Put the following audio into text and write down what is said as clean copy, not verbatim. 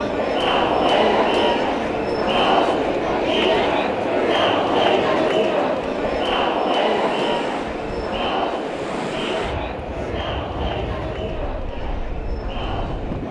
(no speech)